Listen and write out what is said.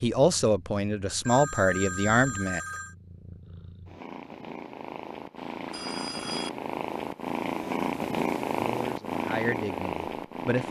He also appointed a small party of the armed men. Higher dignity. But if